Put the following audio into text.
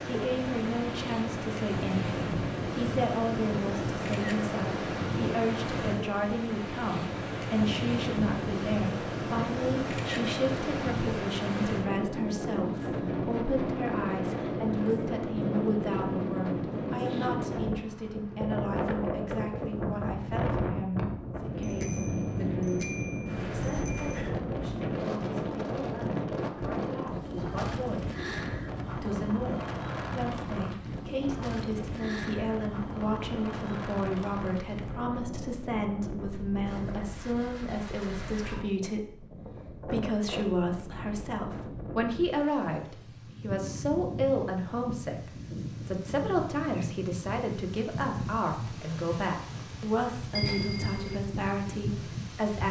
He gave her no chance to say anything. He said all there was to say himself. He urged that Jardine would come, and she should not be there. Finally she shifted her position to rest herself, opened her eyes, and looked at him without a word. "I am not interested in analyzing exactly what I felt for him," said Kate. The group except for Commissioner Gomez people laughed. "Right off. What point?" "To the north." Wednesday. Kate noticed Nancy Ellen watching for the boy Robert had promised to send with mail as soon as it was distributed, because she was herself. When he arrived, he was so ill and homesick that several times he decided to give up art and go back. Was a little touch of asperity, as